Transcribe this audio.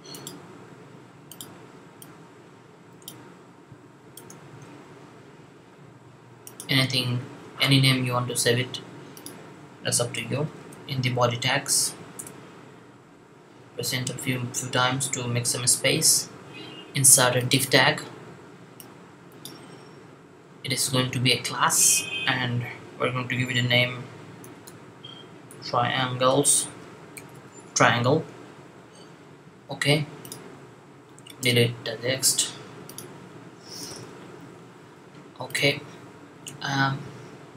any name you want to save it, that's up to you. In the body tags, press enter few times to make some space. Insert a div tag. It is going to be a class, and we're going to give it a name triangle. Okay, delete the text. Okay,